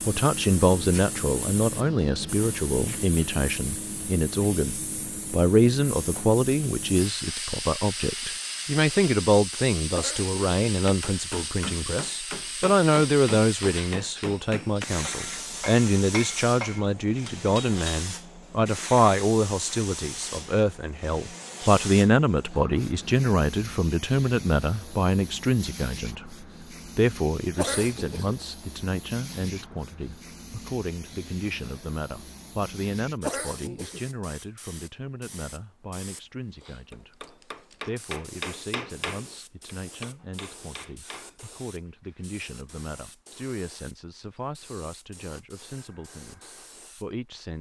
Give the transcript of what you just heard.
For touch involves a natural and not only a spiritual immutation in its organ, by reason of the quality which is its proper object. You may think it a bold thing thus to array an unprincipled printing press, but I know there are those reading this who will take my counsel, and in the discharge of my duty to God and man, I defy all the hostilities of earth and hell. But the inanimate body is generated from determinate matter by an extrinsic agent. Therefore it receives at once its nature and its quantity, according to the condition of the matter. But the inanimate body is generated from determinate matter by an extrinsic agent. Therefore it receives at once its nature and its quantity, according to the condition of the matter. Exterior senses suffice for us to judge of sensible things, for each sense